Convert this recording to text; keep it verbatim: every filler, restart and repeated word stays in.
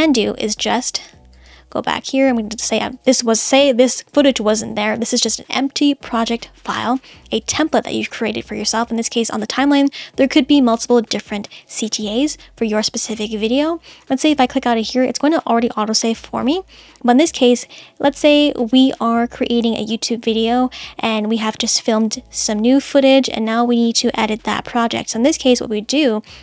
can do is just go back here and we can say uh, this was say this footage wasn't there. This is just an empty project file, a template that you've created for yourself. In this case, on the timeline, there could be multiple different C T As for your specific video. Let's say if I click out of here, it's going to already autosave for me. But in this case, let's say we are creating a YouTube video and we have just filmed some new footage and now we need to edit that project. So in this case, what we do